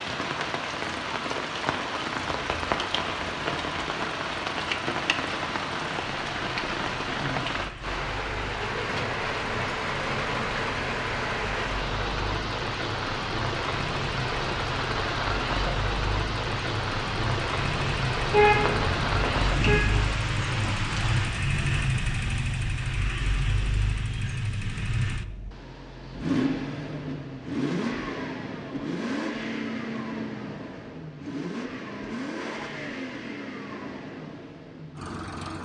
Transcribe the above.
(no speech)